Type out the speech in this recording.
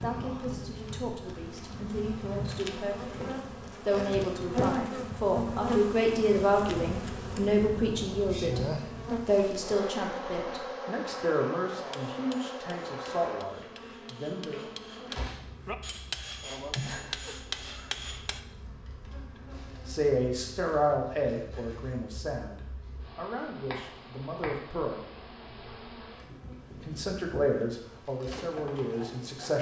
Dalgid visited and talked to the beast until he thought understood perfectly, though unable to reply, for, after a great deal of arguing, the noble creature yielded, though he still champed the bit. Next there are immersed in huge tanks of salt water. Then the... say a sterile egg or a grain of sand, around which the mother of pearl, concentric layers over several years in succession.